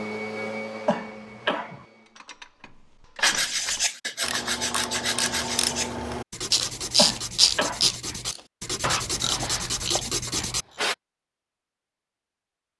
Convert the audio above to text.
(no speech)